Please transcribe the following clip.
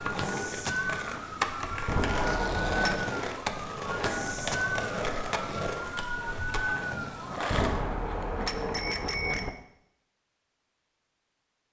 (no speech)